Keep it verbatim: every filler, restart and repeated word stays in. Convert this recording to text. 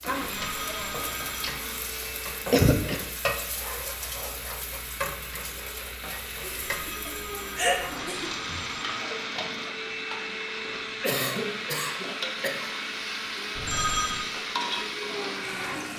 (no speech)